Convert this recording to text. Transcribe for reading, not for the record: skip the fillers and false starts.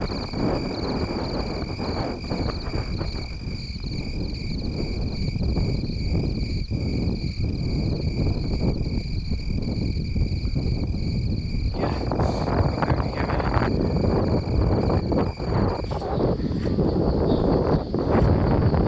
(no speech)